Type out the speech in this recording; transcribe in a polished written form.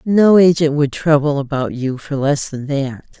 No agent would trouble about you for less than that.